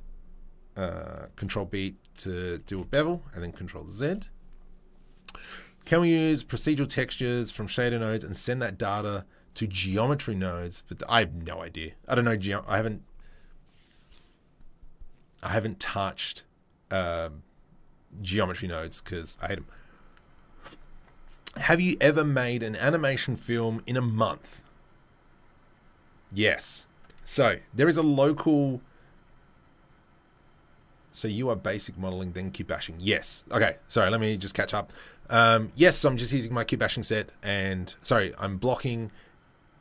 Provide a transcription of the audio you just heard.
Control B to do a bevel, and then Control Z. Can we use procedural textures from shader nodes and send that data to geometry nodes? But I have no idea. I don't know. I haven't touched geometry nodes because I hate them. Have you ever made an animation film in a month? Yes. So there is a local. So you are basic modeling, then kit bashing. Yes. Okay. Sorry. Let me just catch up. Yes. So I'm just using my kit bashing set, and sorry, I'm blocking